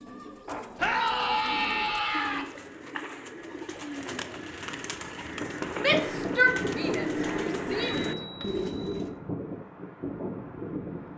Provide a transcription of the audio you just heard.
Mr. Venus, you seem to...